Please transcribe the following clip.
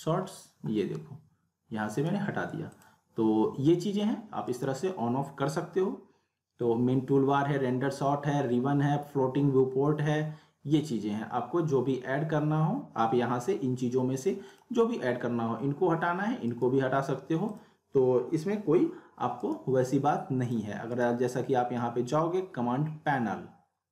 Shorts, ये देखो यहाँ से मैंने हटा दिया। तो ये चीज़ें हैं, आप इस तरह से ऑन ऑफ कर सकते हो। तो मेन टूल बार है, रेंडर शॉट है, रिबन है, फ्लोटिंग व्यू पोर्ट है, ये चीज़ें हैं। आपको जो भी ऐड करना हो आप यहाँ से इन चीज़ों में से जो भी ऐड करना हो, इनको हटाना है इनको भी हटा सकते हो। तो इसमें कोई आपको वैसी बात नहीं है। अगर जैसा कि आप यहाँ पे जाओगे कमांड पैनल,